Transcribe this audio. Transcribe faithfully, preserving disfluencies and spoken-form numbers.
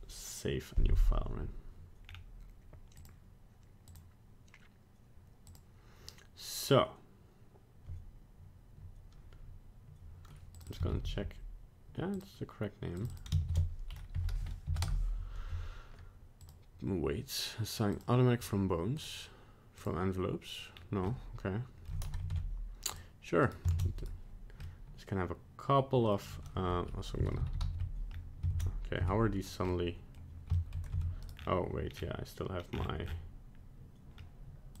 save a new file, right? So I'm just gonna check. Yeah, it's the correct name. Wait, assign automatic from bones, from envelopes. No, okay. Sure. This can have a couple of. Uh, also, I'm gonna. Okay, how are these suddenly? Oh wait, yeah, I still have my